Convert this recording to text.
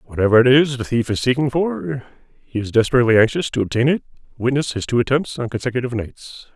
Whatever it is the thief is seeking for, he is desperately anxious to obtain it. Witness his 2 attempts on consecutive nights.